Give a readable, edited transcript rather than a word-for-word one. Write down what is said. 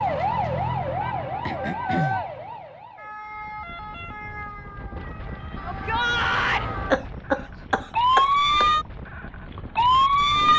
God!